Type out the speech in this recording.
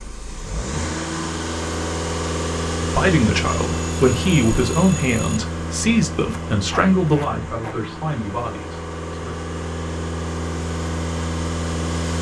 Biting the child, when he, with his own hands, seized them and strangled the life out of their slimy bodies.